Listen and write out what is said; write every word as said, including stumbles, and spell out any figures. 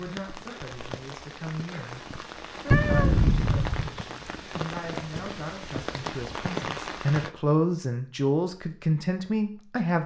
would not suffer these to come near. And I have now got accustomed to his presence, and if clothes and jewels could content me, I have